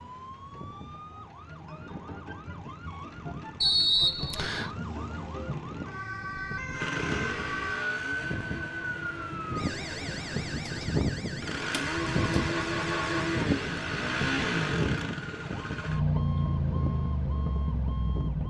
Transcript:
(no speech)